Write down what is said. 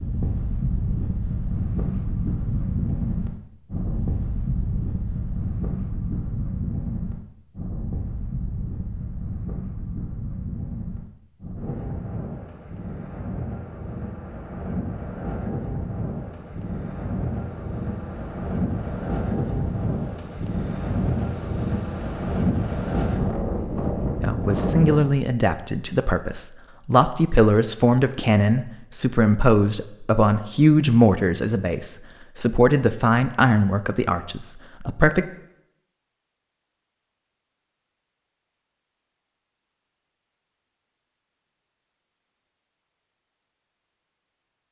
Was singularly adapted to the purpose. Lofty pillars formed of cannon, superimposed upon huge mortars as a base, supported the fine ironwork of the arches. A perfect